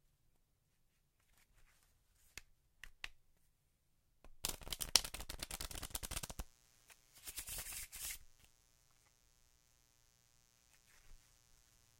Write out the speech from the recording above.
(no speech)